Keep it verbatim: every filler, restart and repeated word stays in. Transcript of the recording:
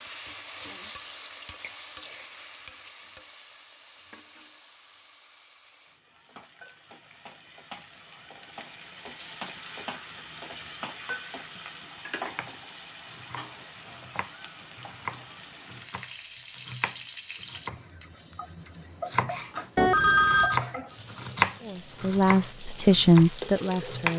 The last petition that left her